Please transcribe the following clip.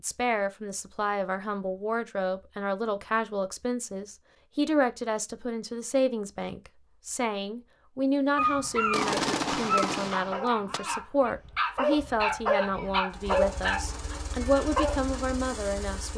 spare from the supply of our humble wardrobe and our little casual expenses, he directed us to put into the savings bank, saying we knew not how soon we might be dependent on that alone for support, for he felt he had not long to be with us, and what would become of our mother and us